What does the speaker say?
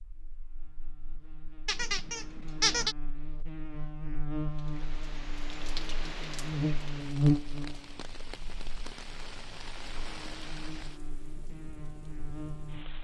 (no speech)